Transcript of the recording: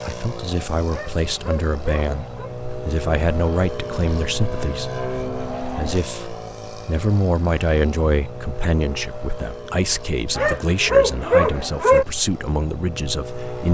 I felt as if I were placed under a ban, as if I had no right to claim their sympathies, as if nevermore might I enjoy companionship with the ice caves of the glaciers and hide himself from pursuit among the ridges of